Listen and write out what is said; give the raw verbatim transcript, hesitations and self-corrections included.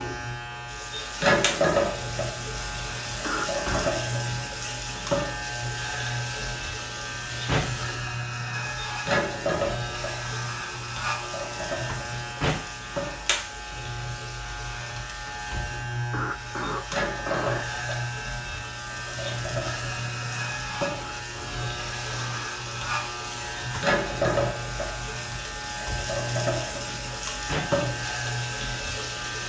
(no speech)